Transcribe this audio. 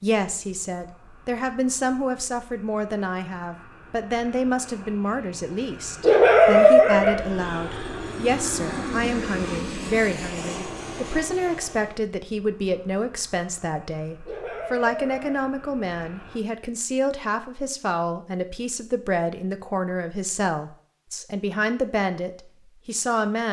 "Yes," he said, "there have been some who have suffered more than I have, but then they must have been martyrs at least." Then he added aloud, "Yes, sir, I am hungry, very hungry." The prisoner expected that he would be at no expense that day, for like an economical man, he had concealed half of his fowl and a piece of the bread in the corner of his cell, and behind the bandit he saw a man